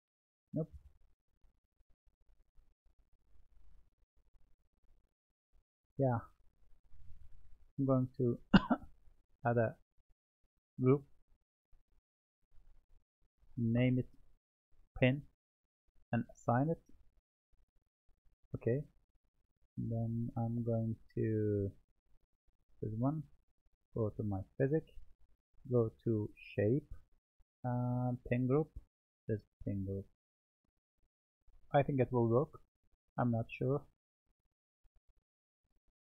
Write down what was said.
Nope. Yeah, I'm going to add a group, name it pin, and assign it. Okay, and then I'm going to this one, go to my physic, go to shape, pin group, this pin group. I think it will work, I'm not sure.